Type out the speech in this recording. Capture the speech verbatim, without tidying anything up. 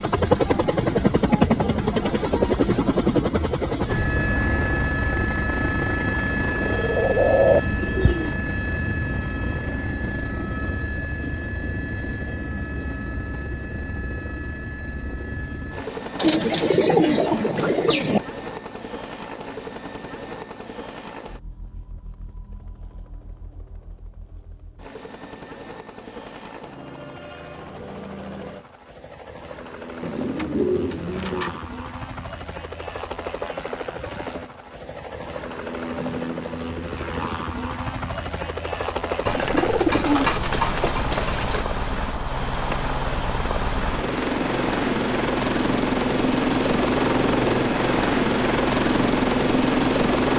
(no speech)